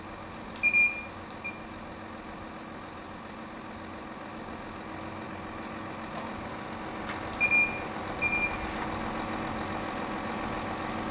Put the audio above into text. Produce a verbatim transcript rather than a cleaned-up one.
(no speech)